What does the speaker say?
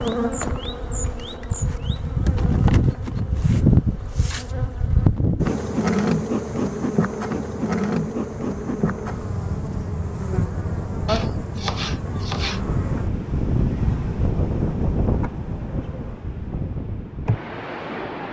(no speech)